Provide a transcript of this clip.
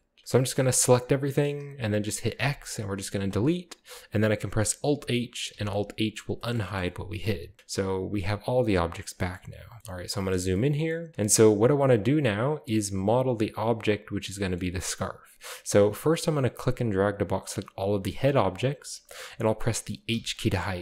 So I'm just going to select everything and then just hit X, and we're just going to delete. And then I can press Alt-H, and Alt-H will unhide what we hid. So we have all the objects back now. All right, so I'm going to zoom in here. And so what I want to do now is model the object, which is going to be the scarf. So first I'm going to click and drag to box select all of the head objects, and I'll press the H key to hide.